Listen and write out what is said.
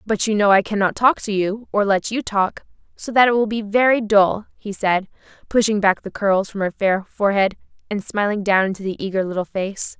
"But you know I cannot talk to you, or let you talk, so that it will be very dull," he said, pushing back the curls from her fair forehead and smiling down into the eager little face.